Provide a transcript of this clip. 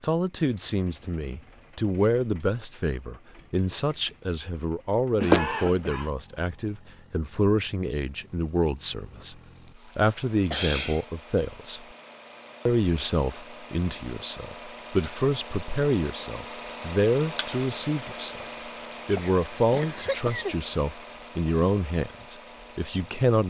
Solitude seems to me to wear the best favor in such as have already employed their most active and flourishing age in the world's service, after the example of Thales. Carry yourself into yourself, but first prepare yourself there to receive yourself. It were a folly to trust yourself in your own hands, if you cannot